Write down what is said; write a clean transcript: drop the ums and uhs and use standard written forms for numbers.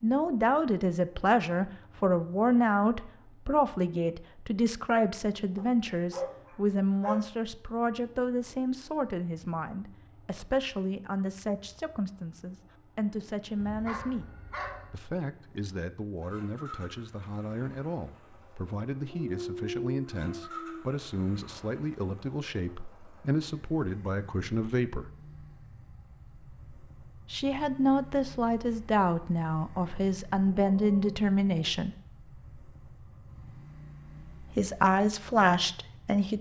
No doubt it is a pleasure for a worn-out profligate to describe such adventures, with a monstrous project of the same sort in his mind, especially under such circumstances, and to such a man as me. The fact is that the water never touches the hot iron at all, provided the heat is sufficiently intense, but assumes a slightly elliptical shape, and is supported by a cushion of vapor. She had not the slightest doubt now of his unbending determination. His eyes flashed, and he